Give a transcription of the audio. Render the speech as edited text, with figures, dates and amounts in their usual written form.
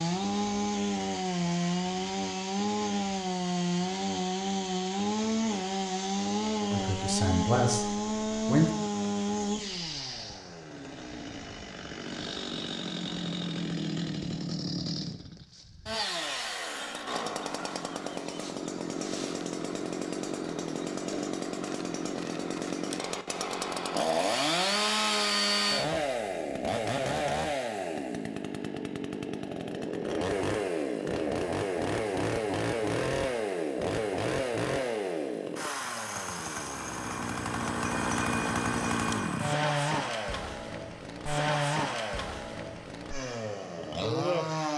Go to southwest wind.